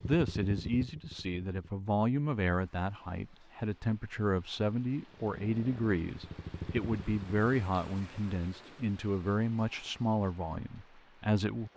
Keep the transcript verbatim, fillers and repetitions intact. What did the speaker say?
This, it is easy to see that if a volume of air at that height had a temperature of seventy or eighty degrees, it would be very hot when condensed into a very much smaller volume, as it will